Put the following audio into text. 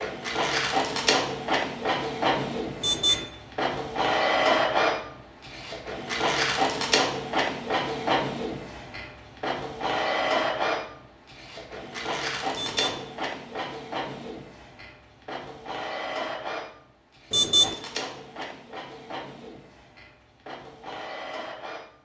(no speech)